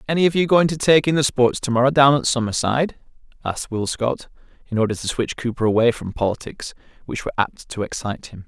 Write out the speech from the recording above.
"Any of you going to take in the sports tomorrow down at Summerside?" asked Will Scott, in order to switch Cooper away from politics, which were apt to excite him.